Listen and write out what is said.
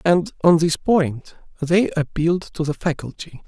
And on this point, they appealed to the faculty.